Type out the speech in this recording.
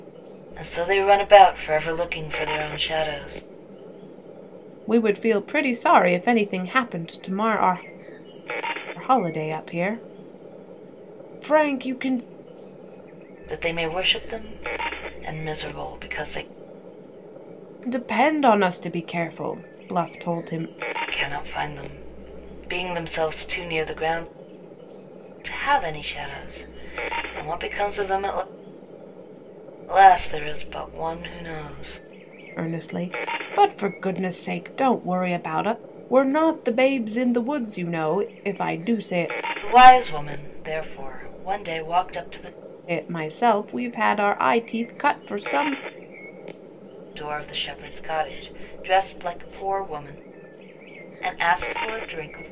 and so they run about forever looking for their own shadows. We would feel pretty sorry if anything happened to mar our holiday up here. Frank, you can... That they may worship them, and miserable because they... Depend on us to be careful, Bluff told him. Cannot find them, being themselves too near the ground to have any shadows. And what becomes of them at last there is but one who knows. Earnestly. But for goodness sake, don't worry about it. We're not the babes in the woods, you know, if I do say it. The wise woman, therefore, one day walked up to the... Myself, we've had our eye teeth cut for some... door of the shepherd's cottage, dressed like a poor woman, and asked for a drink of